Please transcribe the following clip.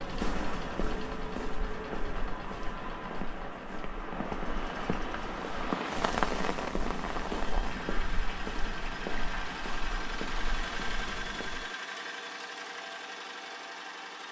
(no speech)